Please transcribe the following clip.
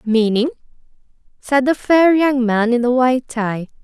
"Meaning?" said the fair young man in the white tie.